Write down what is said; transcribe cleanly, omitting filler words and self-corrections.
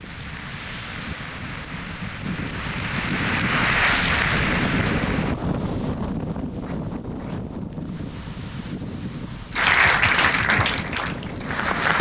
(no speech)